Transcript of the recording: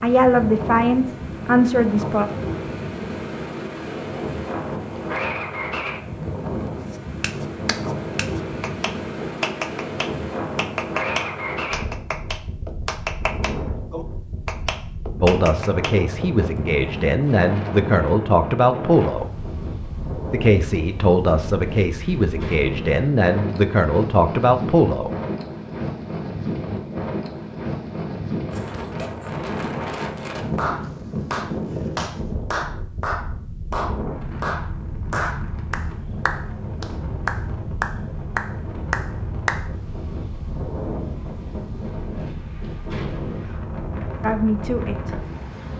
A yell of defiance answered the spot. Told us of a case he was engaged in, and the colonel talked about polo. The KC told us of a case he was engaged in, and the colonel talked about polo. Drive me to it.